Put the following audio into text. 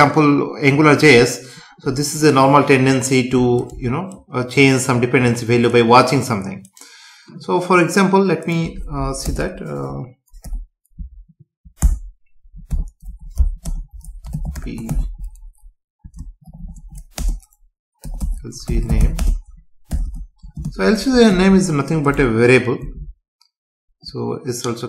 example, AngularJS. So this is a normal tendency to, change some dependency value by watching something. So for example, let me see that. LC name. So LC name is nothing but a variable. So it's also